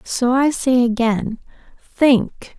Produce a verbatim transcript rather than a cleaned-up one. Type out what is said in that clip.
So I say again, think.